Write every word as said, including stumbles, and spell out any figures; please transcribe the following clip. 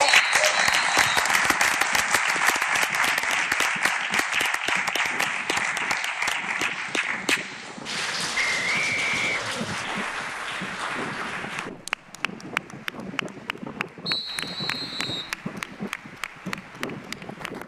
(no speech)